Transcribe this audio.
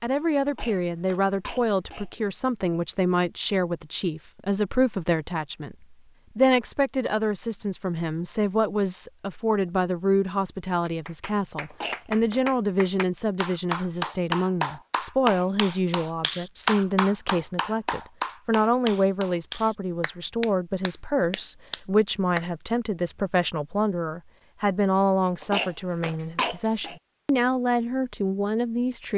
At every other period they rather toiled to procure something which they might share with the chief, as a proof of their attachment, than expected other assistance from him, save what was afforded by the rude hospitality of his castle, and the general division and subdivision of his estate among them. Spoil, his usual object, seemed in this case neglected, for not only Waverley's property was restored, but his purse, which might have tempted this professional plunderer, had been all along suffered to remain in his possession. He now led her to one of these trees.